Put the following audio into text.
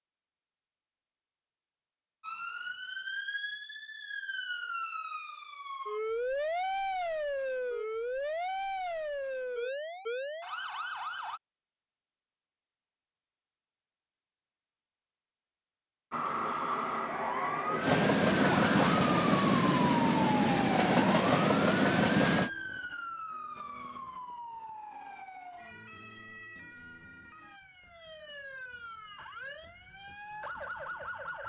(no speech)